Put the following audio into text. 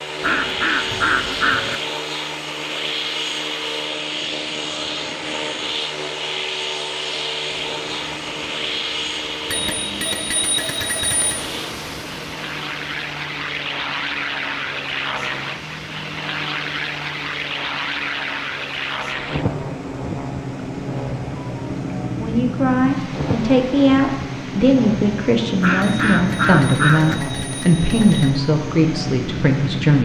When you cry and take me out, then you'll be a Christian once more. Thundered aloud, and pained himself grievously to bring his journey